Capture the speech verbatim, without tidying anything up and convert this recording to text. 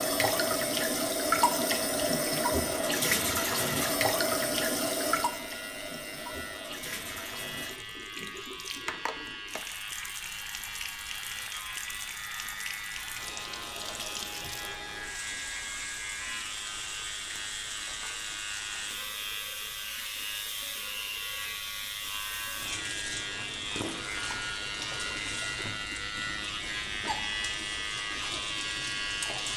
(no speech)